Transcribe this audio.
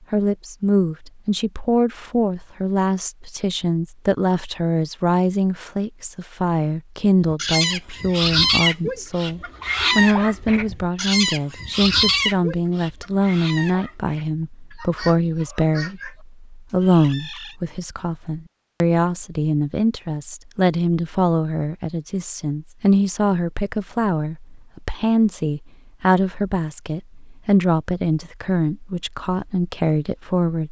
Her lips moved, and she poured forth her last petitions, that left her as rising flakes of fire kindled by her pure and ardent soul. When her husband was brought home dead, she insisted on being left alone in the night by him before he was buried, alone with his coffin. Curiosity and of interest led him to follow her at a distance, and he saw her pick a flower, a pansy, out of her basket and drop it into the current, which caught and carried it forward.